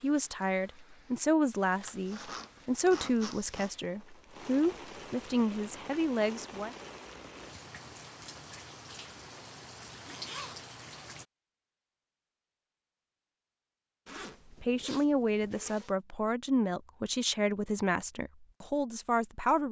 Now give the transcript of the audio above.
He was tired, and so was Lassie, and so too was Kester, who, lifting his heavy legs patiently awaited the supper of porridge and milk which he shared with his master. "Hold as far as the powder